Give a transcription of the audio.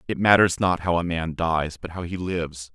It matters not how a man dies, but how he lives.